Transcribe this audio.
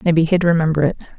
Maybe he'd remember it.